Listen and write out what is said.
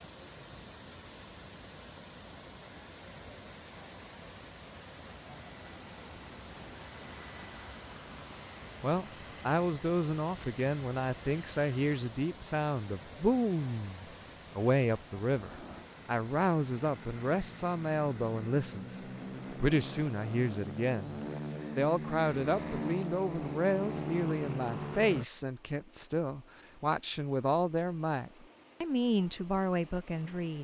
Well, I was dozing off again when I thinks I hears a deep sound of boom away up the river. I rouses up and rests on my elbow and listens. Pretty soon I hears it again. They all crowded up and leaned over the rails nearly in my face and kept still, watching with all their might. I mean to borrow a book and read.